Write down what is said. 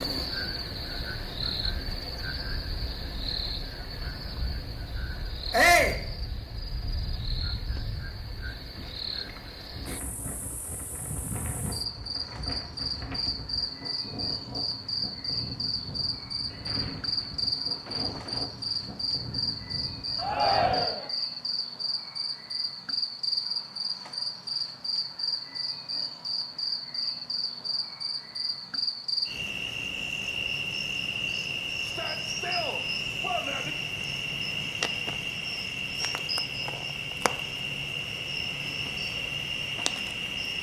Hey!